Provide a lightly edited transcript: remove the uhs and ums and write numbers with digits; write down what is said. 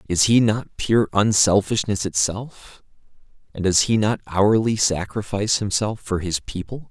Is he not pure unselfishness itself? And does he not hourly sacrifice himself for his people?